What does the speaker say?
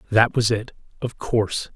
That was it, of course.